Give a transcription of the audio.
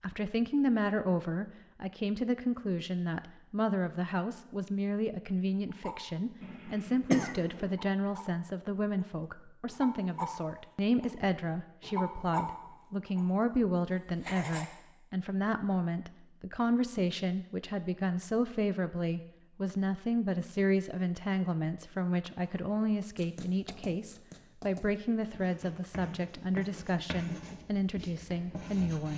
After thinking the matter over, I came to the conclusion that "Mother of the House" was merely a convenient fiction, and simply stood for the general sense of the women folk, or something of the sort. "My name is Edra," she replied, looking more bewildered than ever, and from that moment the conversation, which had begun so favourably, was nothing but a series of entanglements from which I could only escape in each case by breaking the threads of the subject under discussion and introducing a new one.